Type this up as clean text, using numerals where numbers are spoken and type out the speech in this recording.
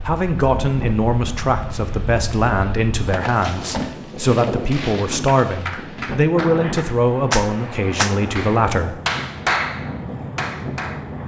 Having gotten enormous tracts of the best land into their hands, so that the people were starving, they were willing to throw a bone occasionally to the latter.